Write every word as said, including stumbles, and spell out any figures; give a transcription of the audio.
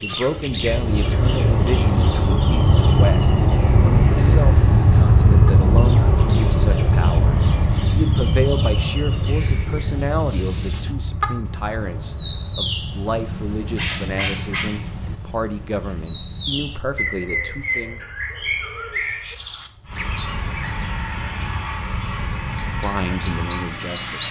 He'd broken down the eternal division between east and west, coming himself from the continent that alone could produce such powers. He had prevailed by sheer force of personality over the two supreme tyrants of life, religious fanaticism, and party government. He knew perfectly that two things... crimes in the name of justice.